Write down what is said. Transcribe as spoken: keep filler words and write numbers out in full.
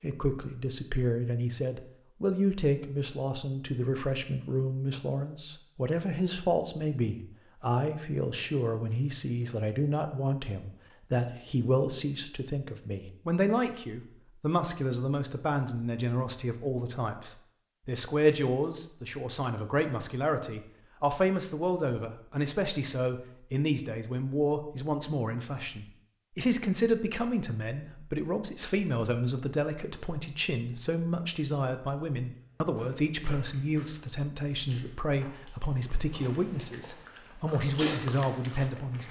It quickly disappeared, and he said, "Will you take Miss Lawson to the refreshment room, Miss Lawrence? Whatever his faults may be, I feel sure when he sees that I do not want him, that he will cease to think of me." When they like you, the musculars are the most abandoned in their generosity of all the types. Their square jaws, the sure sign of a great muscularity, are famous the world over, and especially so in these days when war is once more in fashion. It is considered becoming to men, but it robs its female owners of the delicate pointed chin so much desired by women. In other words, each person yields to the temptations that prey upon his particular weaknesses, and what his weaknesses are will depend upon his